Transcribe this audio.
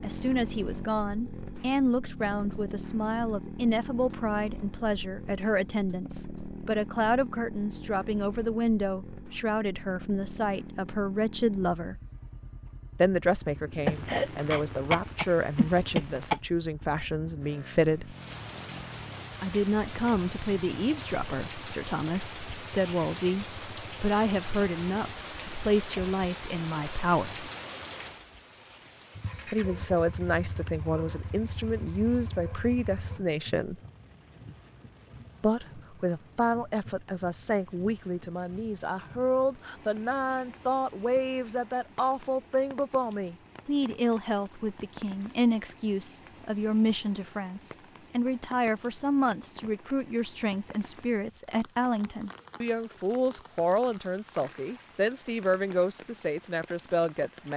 As soon as he was gone, Anne looked round with a smile of ineffable pride and pleasure at her attendants, but a cloud of curtains dropping over the window shrouded her from the sight of her wretched lover. Then the dressmaker came, and there was the rapture and wretchedness of choosing fashions and being fitted. "I did not come to play the eavesdropper, Sir Thomas," said Wolsey, "but I have heard enough to place your life in my power." But even so, it's nice to think one was an instrument used by predestination. But with a final effort, as I sank weakly to my knees, I hurled the 9 thought waves at that awful thing before me. Plead ill health with the king in excuse of your mission to France, and retire for some months to recruit your strength and spirits at Allington. The young fools quarrel and turn sulky. Then Steve Irving goes to the States, and after a spell gets